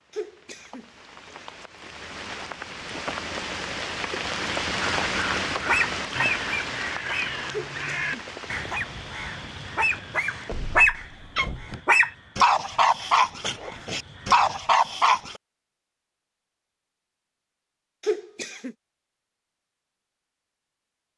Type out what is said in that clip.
(no speech)